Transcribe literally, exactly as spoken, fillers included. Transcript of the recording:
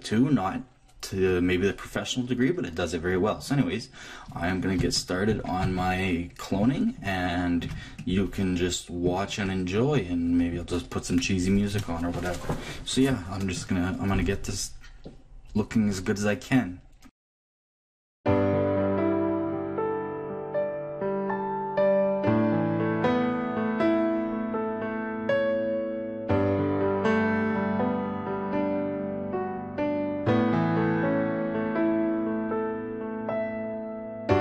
too, not to maybe the professional degree, but it does it very well. So anyways, I'm going to get started on my cloning, and you can just watch and enjoy, and maybe I'll just put some cheesy music on or whatever. So yeah, I'm just going to, I'm going to get this looking as good as I can.